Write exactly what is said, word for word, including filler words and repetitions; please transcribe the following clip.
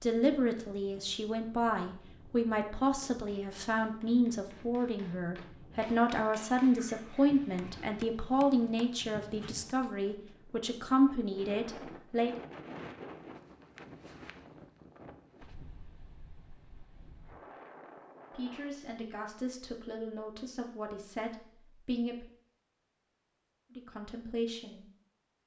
Deliberately as she went by, we might possibly have found means of thwarting her, had not our sudden disappointment and the appalling nature of the discovery which accompanied it laid Peters and Augustus took little notice of what he said, being a contemplation.